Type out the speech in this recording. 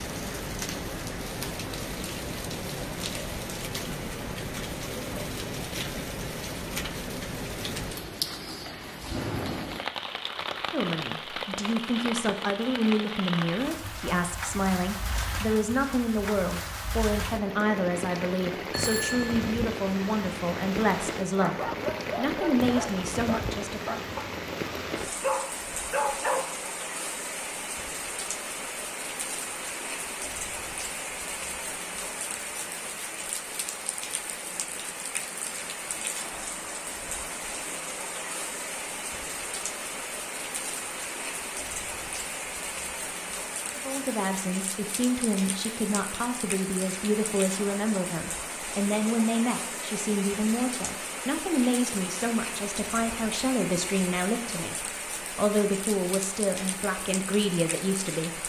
Do you think yourself ugly when you look in the mirror? He asked, smiling. There is nothing in the world, or in heaven either, as I believe, so truly beautiful and wonderful and blessed as love. Nothing amazed me so much as to find. Of absence, it seemed to him she could not possibly be as beautiful as he remembered her, and then when they met, she seemed even more so. Nothing amazed me so much as to find how shallow this dream now looked to me, although the pool was still as black and greedy as it used to be.